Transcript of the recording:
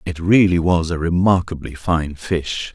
It really was a remarkably fine fish.